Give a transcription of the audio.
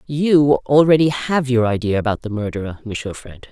You already have your idea about the murderer, Monsieur Fred.